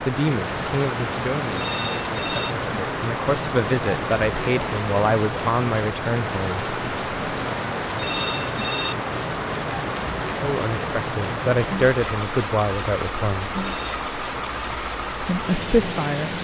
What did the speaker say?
The Demas, king of the Sidonians, in the course of a visit that I paid him while I was on my return home. So unexpected that I stared at him a good while without replying. A spitfire